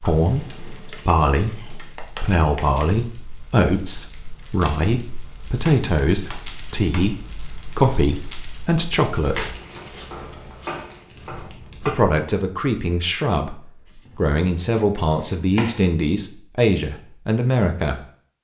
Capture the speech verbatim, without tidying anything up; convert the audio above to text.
corn, barley, plough barley, oats, rye, potatoes, tea, coffee and chocolate. The product of a creeping shrub growing in several parts of the East Indies, Asia and America.